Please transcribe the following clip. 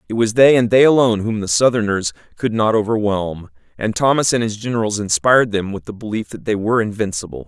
It was they and they alone whom the Southerners could not overwhelm, and Thomas and his generals inspired them with the belief that they were invincible.